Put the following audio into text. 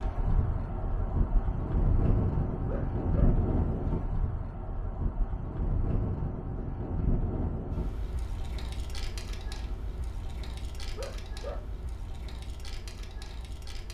(no speech)